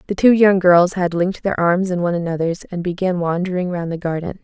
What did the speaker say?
The two young girls had linked their arms in one another's and began wandering round the garden.